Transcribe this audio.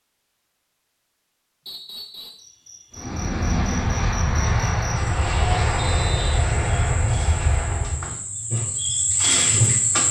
(no speech)